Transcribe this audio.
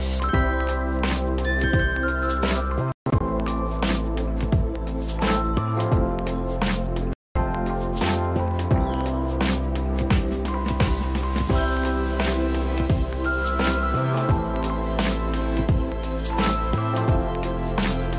(no speech)